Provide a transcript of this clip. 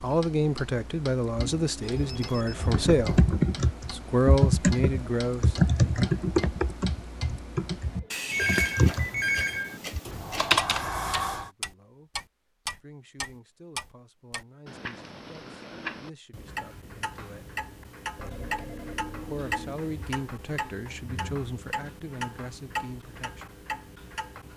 All of the game protected by the laws of the state is debarred from sale. Squirrels, pinnated grouse. Spring shooting still is possible on 9 species of ducks, and this should be stopped in delay. A corps of salaried game protectors should be chosen for active and aggressive game protection.